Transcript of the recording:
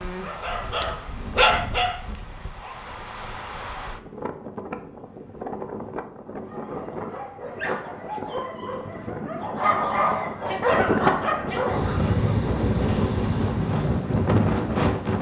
(no speech)